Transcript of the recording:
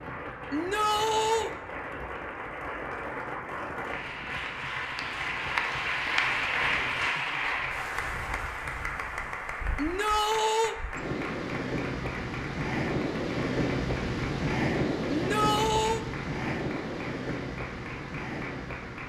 No! No! No!